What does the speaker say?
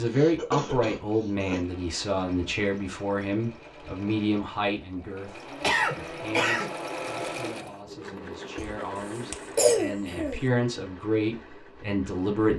A very upright old man that he saw in the chair before him, of medium height and girth, with hands clasping the bosses of his chair arms, and an appearance of great and deliberate